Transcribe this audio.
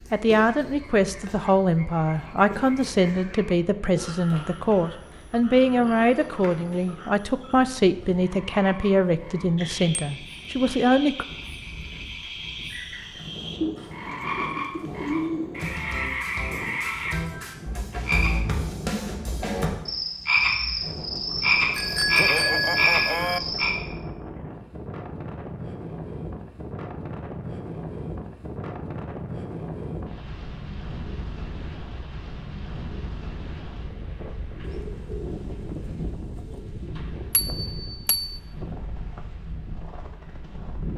At the ardent request of the whole empire, I condescended to be the president of the court, and being arrayed accordingly, I took my seat beneath a canopy erected in the centre. She was the only